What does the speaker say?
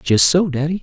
Just so, Daddy.